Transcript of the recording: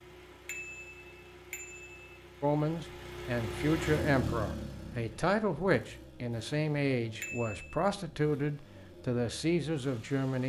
Romans and future emperor, a title which, in the same age, was prostituted to the Caesars of Germany